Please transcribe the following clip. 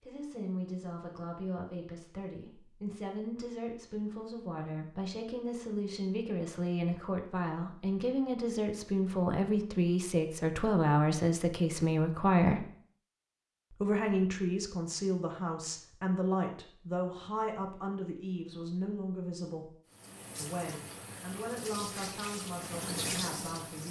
To this end, we dissolve a globule of Apis 30 in 7 dessert spoonfuls of water by shaking the solution vigorously in a quart vial and giving a dessert spoonful every 3, 6, or 12 hours as the case may require. Overhanging trees concealed the house, and the light, though high up under the eaves, was no longer visible. When at last I found myself in the cab bound for